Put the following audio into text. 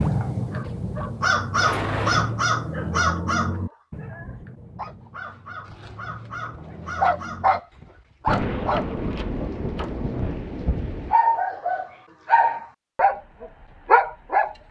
(no speech)